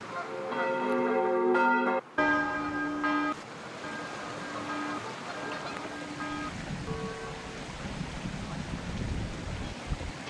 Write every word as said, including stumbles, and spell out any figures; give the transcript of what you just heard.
(no speech)